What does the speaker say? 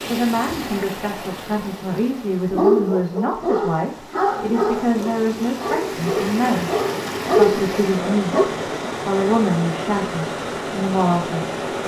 If a man can discuss such matters more easily with a woman who is not his wife, it is because there is no preference in men, such as it is me, while a woman is shouting in the moral place.